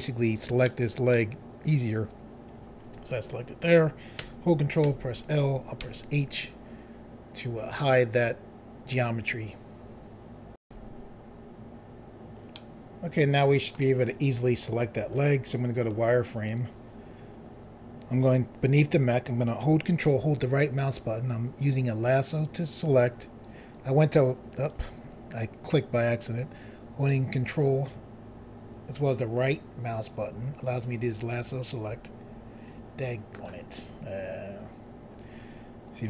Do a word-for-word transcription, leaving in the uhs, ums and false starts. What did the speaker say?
basically select this leg easier. So I select it there. Hold control, press L, I'll press H to uh, hide that geometry. Okay, now we should be able to easily select that leg. So I'm going to go to wireframe. I'm going beneath the mech. I'm going to hold control, hold the right mouse button. I'm using a lasso to select. I went to up. I clicked by accident. Holding control as well as the right mouse button allows me to do this lasso select. Dag on it. Uh, see.